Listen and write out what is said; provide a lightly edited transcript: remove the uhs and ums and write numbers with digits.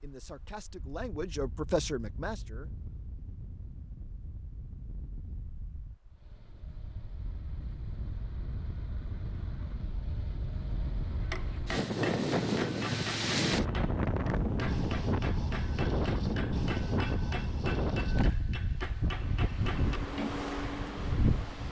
In the sarcastic language of Professor McMaster,